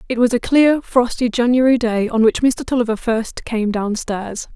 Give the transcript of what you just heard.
It was a clear, frosty January day on which Mr. Tulliver first came downstairs.